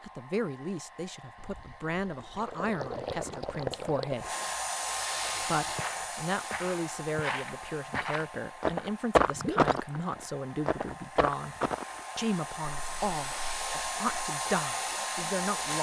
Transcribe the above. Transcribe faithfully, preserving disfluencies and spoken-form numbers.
At the very least, they should have put the brand of a hot iron on Hester Prynne's forehead. But in that early severity of the Puritan character, an inference of this kind could not so indubitably be drawn. Shame upon us all, and ought to die. Is there not law?